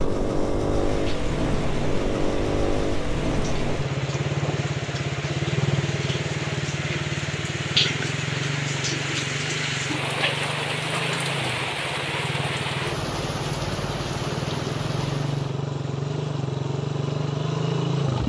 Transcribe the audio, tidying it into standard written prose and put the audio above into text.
(no speech)